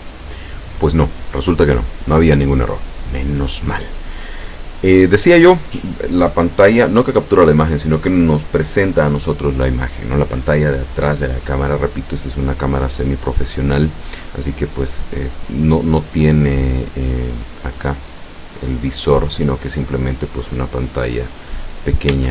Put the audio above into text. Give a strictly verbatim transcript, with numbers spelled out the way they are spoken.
Pues no, resulta que no, no había ningún error. Menos mal. Eh, decía yo, la pantalla no que captura la imagen, sino que nos presenta a nosotros la imagen, ¿no? La pantalla de atrás de la cámara, repito, esta es una cámara semiprofesional, así que pues eh, no, no tiene eh, acá el visor, sino que simplemente pues una pantalla pequeña